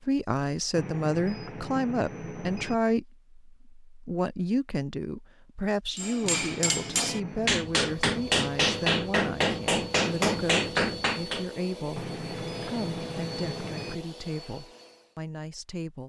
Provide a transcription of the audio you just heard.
"Three Eyes," said the mother, "climb up and try what you can do. Perhaps you will be able to see better with your 3 eyes than 1 eye can. Little goat, if you're able, come and deck my pretty table, my nice table."